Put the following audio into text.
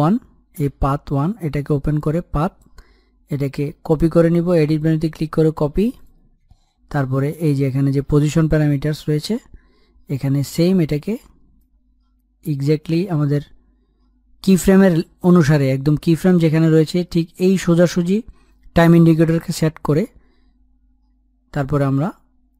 1 এই পাথ 1 এটাকে ওপেন করে পাথ এটাকে কপি করে নিব এডিট মেনুতে ক্লিক করে কপি তারপরে এই যে এখানে যে পজিশন প্যারামিটারস রয়েছে এখানে সেম এটাকে এক্স্যাক্টলি আমাদের কি ফ্রেমের অনুসারে একদম কি ফ্রেম যেখানে রয়েছে ঠিক এই সোজাসুজি টাইম ইন্ডিকেটরকে সেট করে তারপরে আমরা